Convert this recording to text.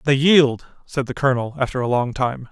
"They yield," said the colonel after a long time.